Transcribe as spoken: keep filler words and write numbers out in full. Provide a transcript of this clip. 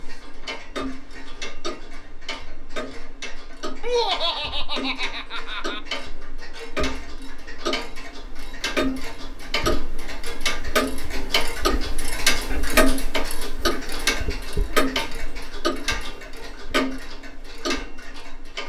(no speech)